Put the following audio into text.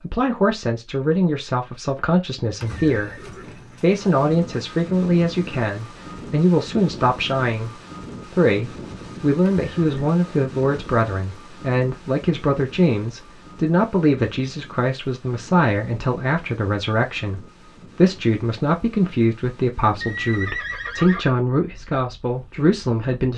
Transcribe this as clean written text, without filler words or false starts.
Apply horse sense to ridding yourself of self-consciousness and fear. Face an audience as frequently as you can, and you will soon stop shying. 3. We learn that he was one of the Lord's brethren, and, like his brother James, did not believe that Jesus Christ was the Messiah until after the resurrection. This Jude must not be confused with the Apostle Jude. St. John wrote his Gospel. Jerusalem had been